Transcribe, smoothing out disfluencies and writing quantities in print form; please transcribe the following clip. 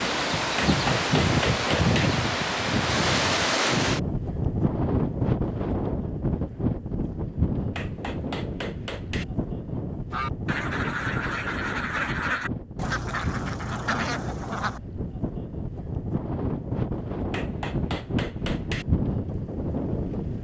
(no speech)